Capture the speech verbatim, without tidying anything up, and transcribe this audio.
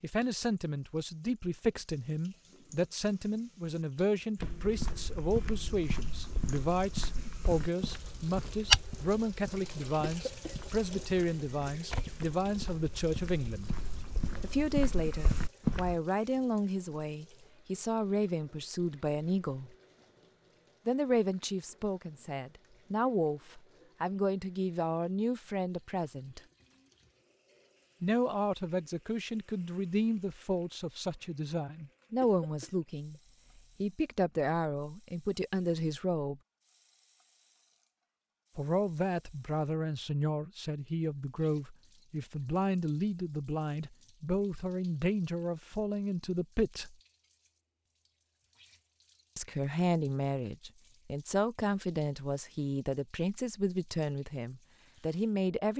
If any sentiment was deeply fixed in him, that sentiment was an aversion to priests of all persuasions, Levites, augurs, muftis, Roman Catholic divines, Presbyterian divines, divines of the Church of England. A few days later, while riding along his way, he saw a raven pursued by an eagle. Then the raven chief spoke and said, "Now, Wolf, I'm going to give our new friend a present." No art of execution could redeem the faults of such a design. No one was looking. He picked up the arrow and put it under his robe. "For all that, brother and senor," said he of the grove, "if the blind lead the blind, both are in danger of falling into the pit." Ask her hand in marriage, and so confident was he that the princess would return with him, that he made every